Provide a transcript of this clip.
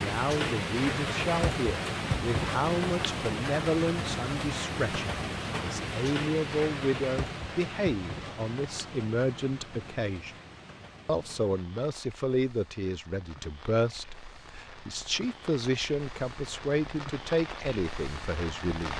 Now the reader shall hear with how much benevolence and discretion this amiable widow behaved on this emergent occasion. So unmercifully that he is ready to burst, his chief physician can persuade him to take anything for his relief.